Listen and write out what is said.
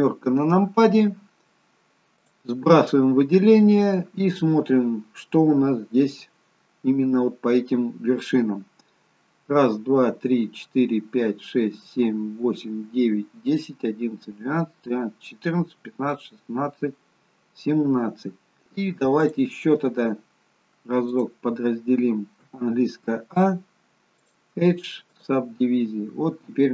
На нампаде. Сбрасываем выделение и смотрим, что у нас здесь именно вот по этим вершинам. 1, 2, 3, 4, 5, 6, 7, 8, 9, 10, 11, 12, 13, 14, 15, 16, 17. И давайте еще тогда разок подразделим английское А, Edge, сабдивизии. Вот теперь